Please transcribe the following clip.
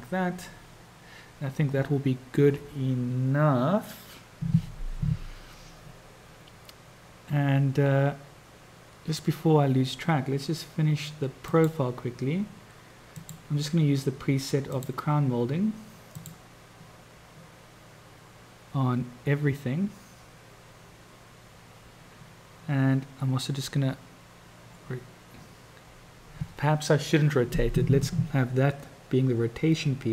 that. I think that will be good enough. And just before I lose track, let's just finish the profile quickly. I'm just going to use the preset of the crown molding on everything. And I'm also just going to, perhaps I shouldn't rotate it. Let's have that being the rotation piece.